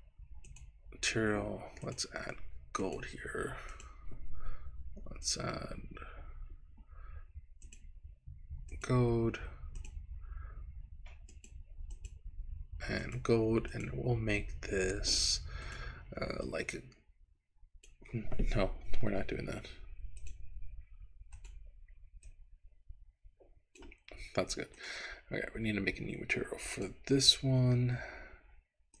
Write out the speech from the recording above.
Material, let's add gold here. Let's add gold and gold, and we'll make this like a, no, we're not doing that. That's good. Okay, we need to make a new material for this one.